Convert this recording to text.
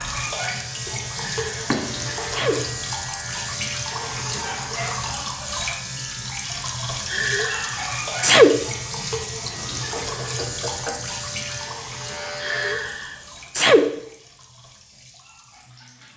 (no speech)